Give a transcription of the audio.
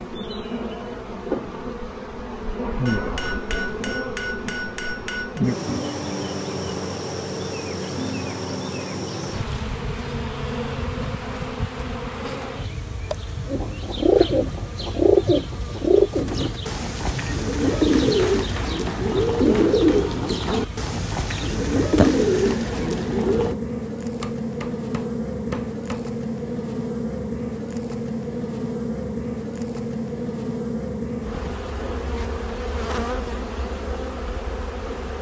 (no speech)